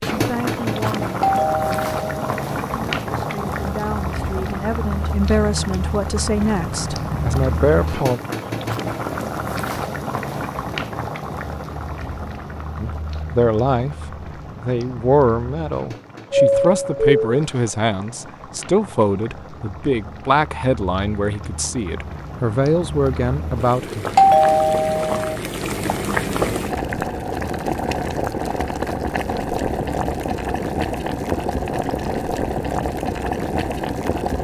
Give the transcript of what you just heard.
It's nice and warm and down the street in evident embarrassment what to say next. It's my bare paw. Their life, they were metal. She thrust the paper into his hands, still folded, the big black headline where he could see it. Her veils were again about him.